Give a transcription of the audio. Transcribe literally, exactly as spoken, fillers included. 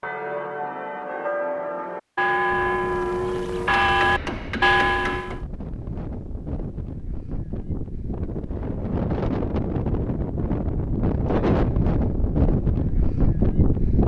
(no speech)